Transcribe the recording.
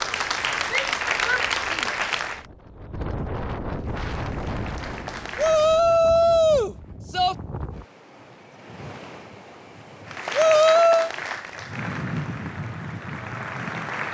Woo! So